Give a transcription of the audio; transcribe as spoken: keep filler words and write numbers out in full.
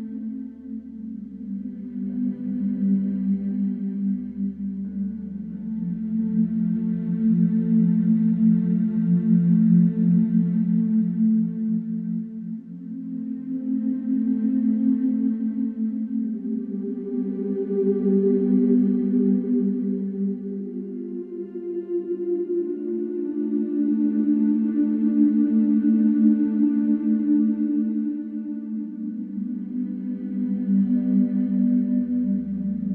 (no speech)